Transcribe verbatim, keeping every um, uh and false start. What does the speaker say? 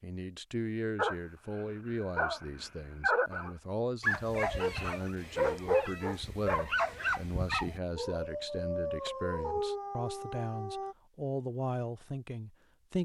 He needs two years here to fully realize these things, and with all his intelligence and energy, will produce little unless he has that extended experience. Across the downs, all the while thinking,